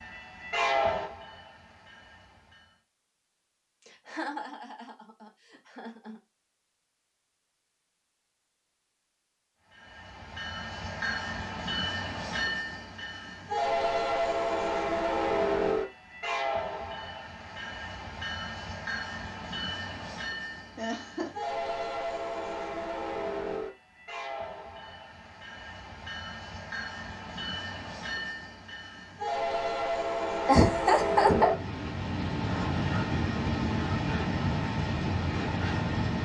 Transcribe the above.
(no speech)